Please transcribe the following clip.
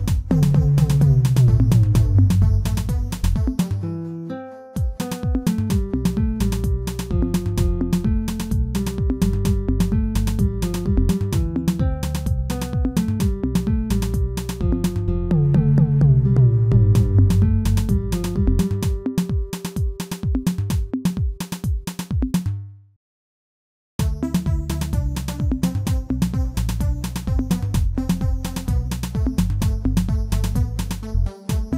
(no speech)